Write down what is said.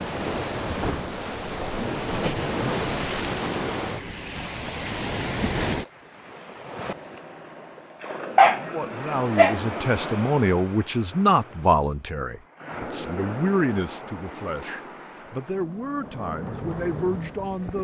What value is a testimonial which is not voluntary? It's a weariness to the flesh. But there were times when they verged on the